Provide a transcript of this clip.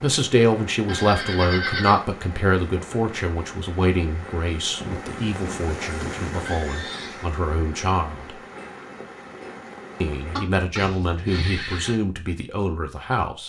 Mrs. Dale, when she was left alone, could not but compare the good fortune which was awaiting Grace with the evil fortune which had befallen on her own child. He met a gentleman whom he presumed to be the owner of the house.